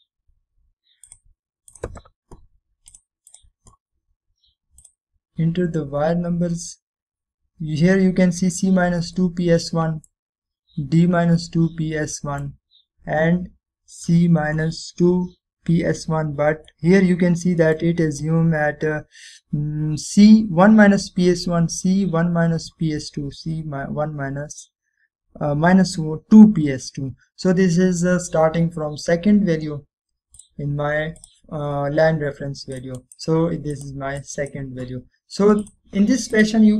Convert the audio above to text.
Enter the wire numbers. Here you can see C-2PS1, D-2PS1 and C-2PS1, but here you can see that it assumes at C1-PS1, C1-PS2, C1-2PS2. So this is starting from second value in my land reference value. So this is my second value. So in this fashion you